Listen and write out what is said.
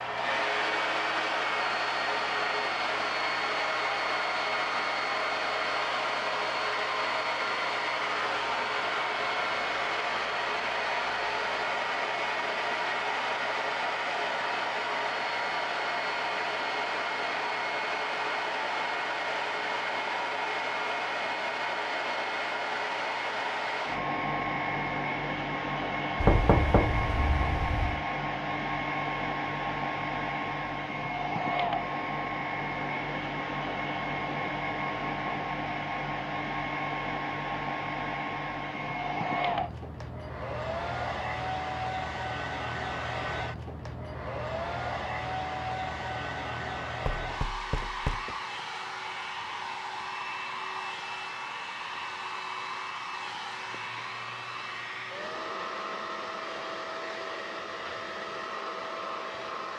(no speech)